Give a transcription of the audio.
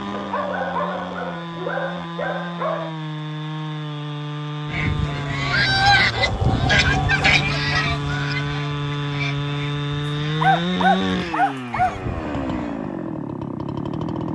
(no speech)